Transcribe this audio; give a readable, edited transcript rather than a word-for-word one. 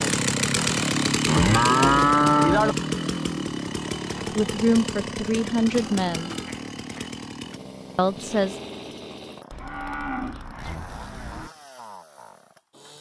With room for 300 men. Eld says